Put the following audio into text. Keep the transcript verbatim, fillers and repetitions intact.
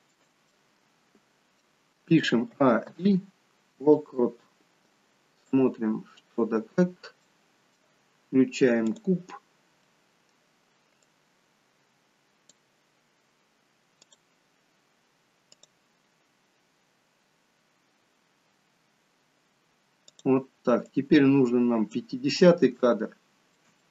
Пишем а и lockrot. Смотрим, что да как. Включаем куб. Вот так. Теперь нужен нам пятидесятый кадр.